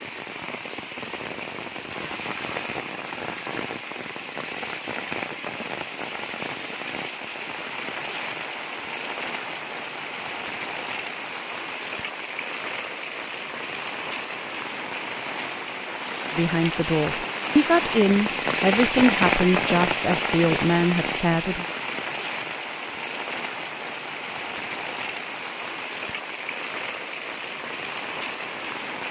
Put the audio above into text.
Behind the door. He got in. Everything happened just as the old man had said it.